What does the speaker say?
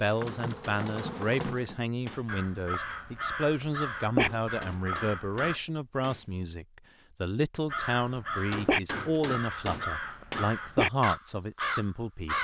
Bells and banners, draperies hanging from windows, explosions of gunpowder, and reverberation of brass music, the little town of Brieg is all in a flutter, like the hearts of its simple people.